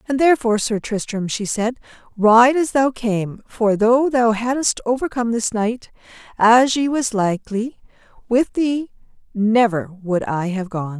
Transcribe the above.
And therefore, Sir Tristram, she said, ride as thou came, for though thou hadst overcome this knight, as ye was likely, with thee never would I have gone.